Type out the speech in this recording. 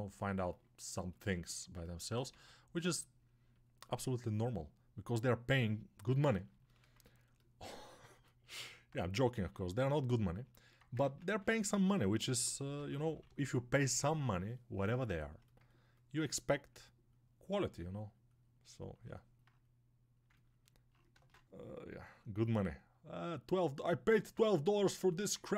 find out some things by themselves, which is absolutely normal because they are paying good money. Yeah, I'm joking, of course. They are not good money, but they're paying some money, which is, you know, if you pay some money, whatever they are, you expect quality, you know. So yeah, yeah, good money. I paid $12 for this crap.